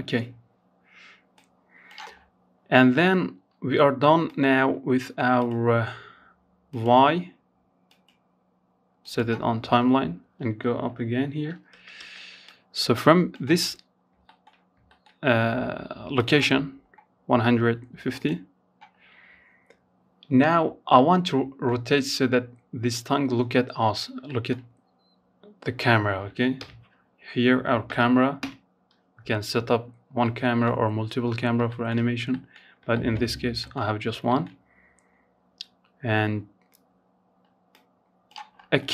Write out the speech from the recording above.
Okay. And then we are done now with our Y. Set it on timeline and go up again here. So from this location 150, now I want to rotate so that this tongue look at us, look at the camera. Okay, here our camera, we can set up one camera or multiple camera for animation, but in this case I have just one. And